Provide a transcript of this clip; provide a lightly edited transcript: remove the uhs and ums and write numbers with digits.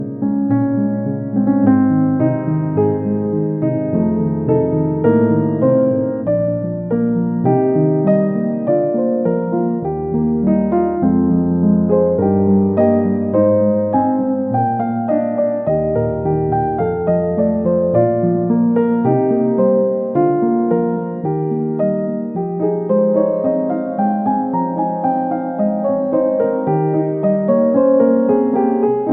(no speech)